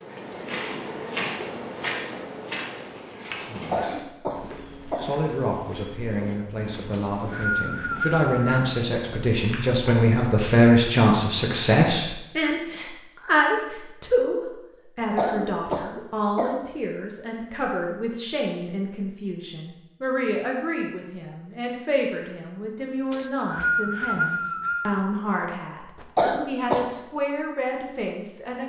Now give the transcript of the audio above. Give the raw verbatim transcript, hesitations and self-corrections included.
Solid rock was appearing in the place of the lava coating. Should I renounce this expedition just when we have the fairest chance of success? And I, too, added her daughter, all in tears and covered with shame and confusion. Maria agreed with him and favored him with demure nods and hems. Brown hard hat. He had a square red face and a